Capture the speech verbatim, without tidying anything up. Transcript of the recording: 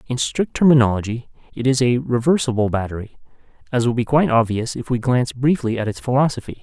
In strict terminology, it is a reversible battery, as will be quite obvious if we glance briefly at its philosophy.